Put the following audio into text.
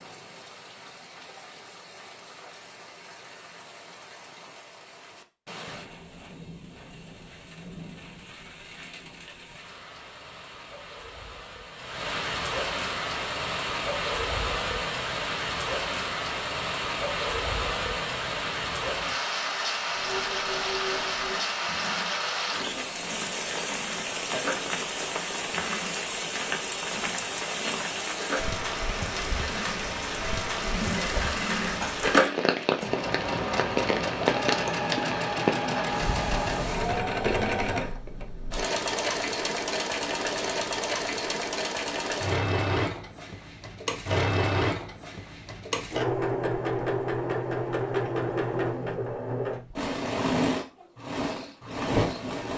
(no speech)